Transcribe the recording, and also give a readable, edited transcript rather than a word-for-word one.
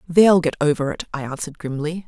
"They'll get over it," I answered grimly.